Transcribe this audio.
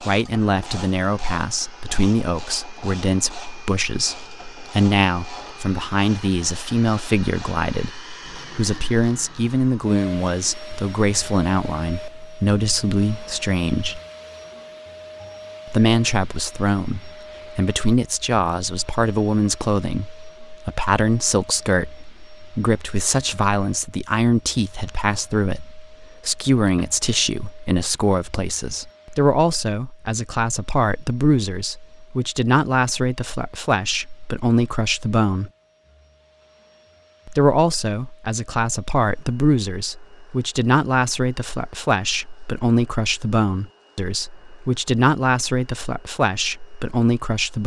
Right and left of the narrow pass between the oaks were dense bushes, and now, from behind these a female figure glided, whose appearance, even in the gloom, was, though graceful in outline, noticeably strange. The man-trap was thrown, and between its jaws was part of a woman's clothing, a patterned silk skirt, gripped with such violence that the iron teeth had passed through it, skewering its tissue in a score of places. There were also, as a class apart, the bruisers, which did not lacerate the flesh, but only crushed the bone. There were also, as a class apart, the bruisers, which did not lacerate the flesh, but only crushed the bone. Which did not lacerate the flesh, but only crushed the bone.